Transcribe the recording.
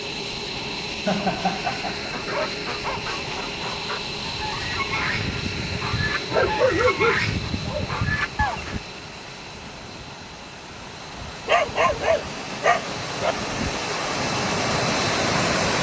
(no speech)